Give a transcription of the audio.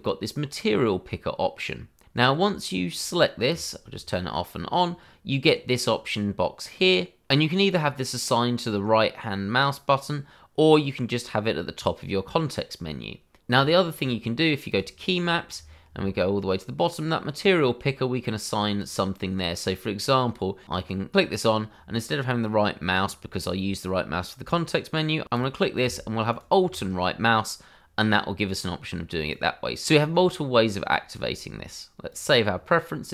got this material picker option. Now once you select this, I'll just turn it off and on, you get this option box here, and you can either have this assigned to the right hand mouse button, or you can just have it at the top of your context menu. Now the other thing you can do, if you go to key maps and we go all the way to the bottom, that material picker, we can assign something there. So for example, I can click this on, and instead of having the right mouse, because I use the right mouse for the context menu, I'm going to click this and we'll have Alt and right mouse, and that will give us an option of doing it that way. So we have multiple ways of activating this. Let's save our preferences.